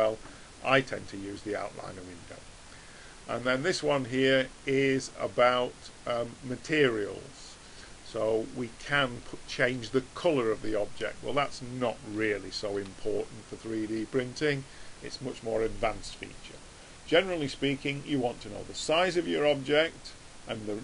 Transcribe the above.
well, I tend to use the outliner window. And then this one here is about materials. So we can change the colour of the object. Well, that's not really so important for 3D printing. It's much more advanced feature. Generally speaking, you want to know the size of your object and the